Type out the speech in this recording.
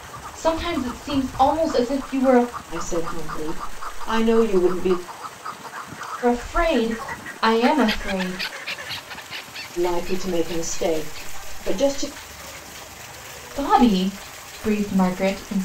Sometimes it seems almost as if you were, I said humbly. I know you wouldn't be afraid. I am afraid. Likely to make a mistake, but just to... Bobby, breathed Margaret in